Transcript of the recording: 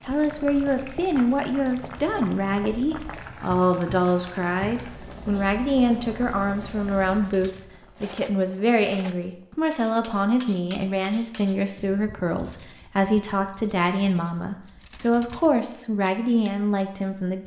"Tell us where you have been and what you have done, Raggedy!" all the dolls cried. When Raggedy Ann took her arms from around Boots, the kitten was very angry. He put Marcella upon his knee and ran his fingers through her curls as he talked to Daddy and Mamma. So of course Raggedy Ann liked him from the